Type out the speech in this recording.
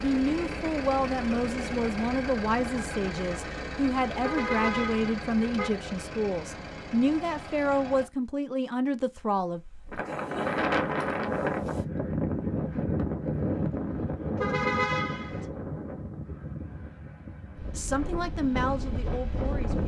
He knew full well that Moses was one of the wisest sages who had ever graduated from the Egyptian schools, knew that Pharaoh was completely under the thrall of something like the mouths of the old quarries.